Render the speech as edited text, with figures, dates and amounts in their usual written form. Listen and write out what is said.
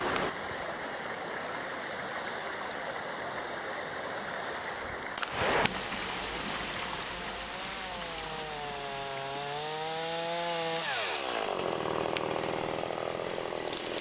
(no speech)